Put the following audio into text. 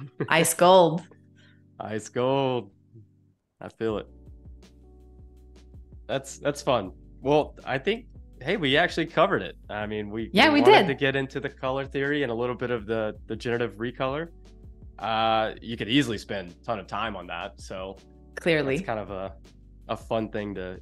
Ice cold. Ice cold. I feel it. That's fun. Well, I think, hey, we actually covered it. I mean, we wanted to get into the color theory and a little bit of the generative recolor. You could easily spend a ton of time on that. So clearly it's kind of a fun thing to